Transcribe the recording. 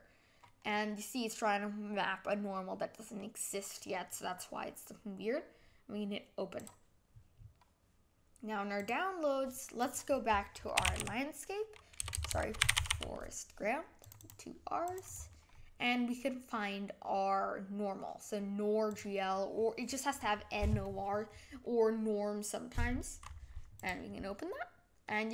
And you see it's trying to map a normal that doesn't exist yet, so that's why it's looking weird. We can hit open. Now in our downloads, let's go back to our landscape. Sorry, forest ground, 2 R's. And we can find our normal, so NORGL, or it just has to have NOR or norm sometimes. And we can open that. And